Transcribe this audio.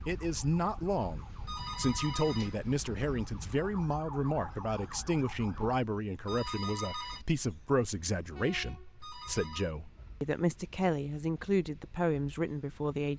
It is not long since you told me that Mr. Harrington's very mild remark about extinguishing bribery and corruption was a piece of gross exaggeration, said Joe. That Mr. Kelly has included the poems written before the age